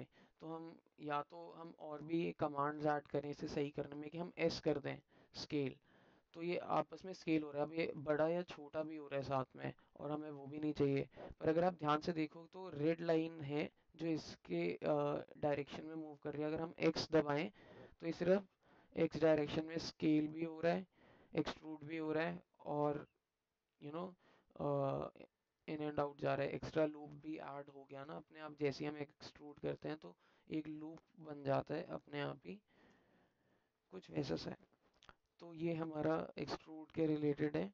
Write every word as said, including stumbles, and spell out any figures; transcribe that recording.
तो हम या तो हम और भी कमांड्स ऐड करें इसे सही करने में कि हम एस कर दें स्केल, तो ये आपस में स्केल हो रहा है। अब ये बड़ा या छोटा भी हो रहा है साथ में, और हमें वो भी नहीं चाहिए। पर अगर आप ध्यान से देखो तो रेड लाइन है जो इसके डायरेक्शन में मूव कर रही है। अगर हम एक्स दबाएं तो ये सिर्फ एक्स डायरेक्शन में स्केल भी हो रहा है, एक्सट्रूड भी हो रहा है, और you know in and out जा रहा है। एक्स्ट्रा लूप भी ऐड हो गया ना अपने आप, जैसे हम एक्सट्रूड करते हैं तो एक लूप बन जाता है अपने आप ही, कुछ वैसा सा है। तो ये हमारा एक्सट्रूड के रिलेटेड है।